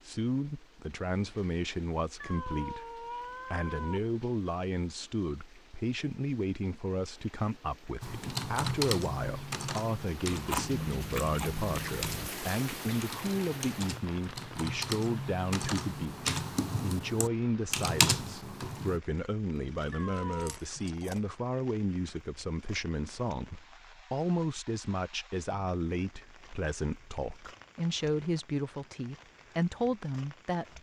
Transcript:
Soon the transformation was complete, and a noble lion stood, patiently waiting for us to come up with it. After a while, Arthur gave the signal for our departure, and in the cool of the evening, we strolled down to the beach, enjoying the silence, broken only by the murmur of the sea and the faraway music of some fisherman's song, almost as much as our late pleasant talk. And showed his beautiful teeth, and told them that